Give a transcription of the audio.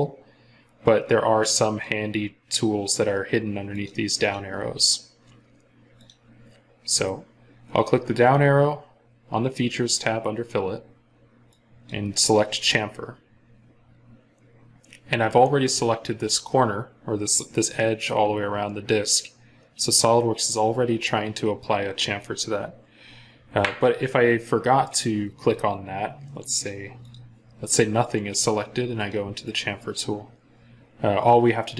but there are some handy tools that are hidden underneath these down arrows. So I'll click the down arrow on the Features tab under Fillet and select chamfer. And I've already selected this corner, or this edge all the way around the disk. So SOLIDWORKS is already trying to apply a chamfer to that. But if I forgot to click on that, let's say nothing is selected and I go into the chamfer tool, all we have to